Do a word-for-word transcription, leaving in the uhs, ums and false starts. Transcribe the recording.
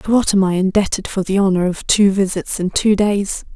What am I indebted for the honour of two visits in two days?